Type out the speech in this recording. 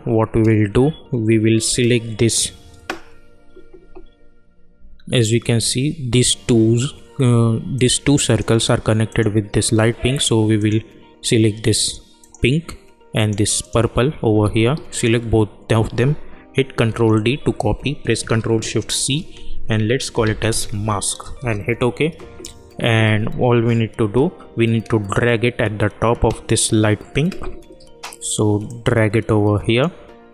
what we will do, we will select this. As we can see, these two circles are connected with this light pink, so we will select this pink and this purple over here. Select both of them, hit Ctrl D to copy, press Ctrl Shift C, and let's call it as mask and hit OK. And all we need to do, we need to drag it at the top of this light pink. So drag it over here